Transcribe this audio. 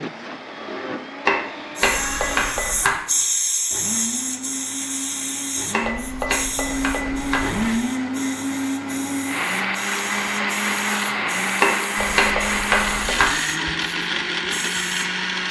(no speech)